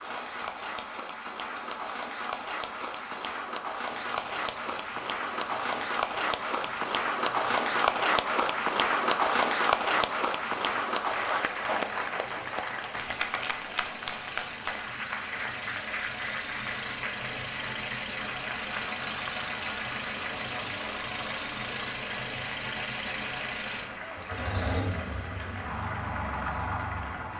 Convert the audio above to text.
(no speech)